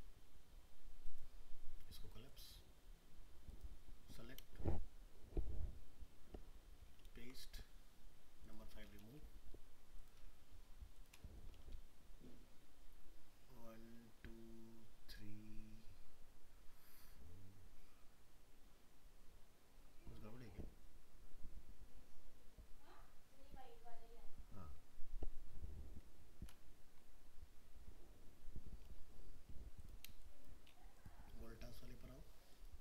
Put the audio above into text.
इसको collapse, select, paste, number 5 remove, 1 2 3 4 कुछ गड़बड़ है क्या? हाँ वोल्टास वाले पर आओ।